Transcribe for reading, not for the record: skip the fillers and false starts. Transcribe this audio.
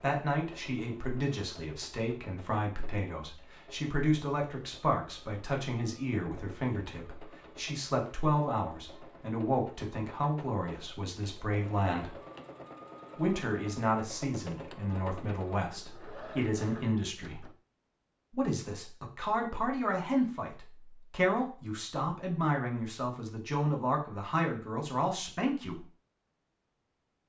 That night she ate prodigiously of steak and fried potatoes. She produced electric sparks by touching his ear with her fingertip. She slept 12 hours and awoke to think how glorious was this brave land. Winter is not a season in the North Middle West. It is an industry. What is this, a card party or a hen fight? Carol, you stop admiring yourself as the Joan of Arc of the hired girls or I'll spank you.